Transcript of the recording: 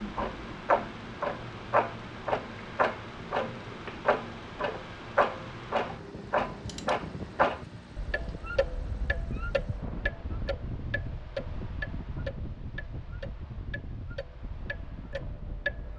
(no speech)